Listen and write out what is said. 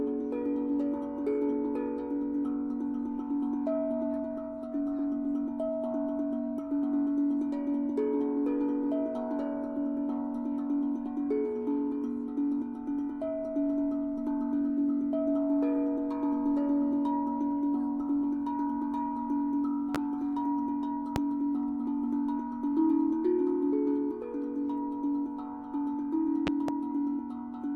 (no speech)